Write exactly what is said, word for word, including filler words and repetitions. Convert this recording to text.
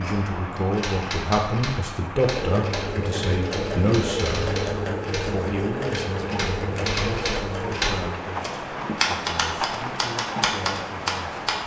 To recall what would happen if the doctor were to say, "No, sir." For the organisms become contaminated by microorganisms, which are most likely to cause disease.